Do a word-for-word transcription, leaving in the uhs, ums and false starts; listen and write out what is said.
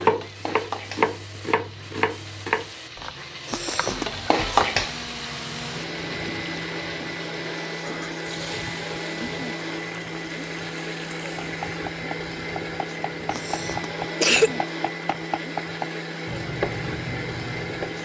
(no speech)